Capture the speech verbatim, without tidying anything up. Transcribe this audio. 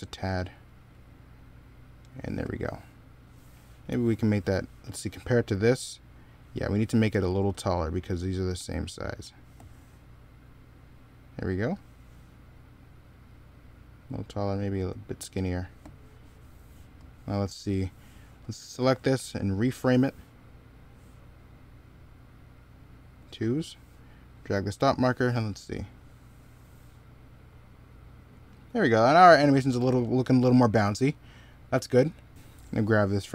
a tad. And there we go. Maybe we can make that, let's see, compared to this, yeah, we need to make it a little taller because these are the same size. There we go. A little taller, maybe a little bit skinnier. Now let's see. Let's select this and reframe it. Twos. Drag the stop marker and let's see. There we go. And our animation's a little looking a little more bouncy. That's good. I'm gonna grab this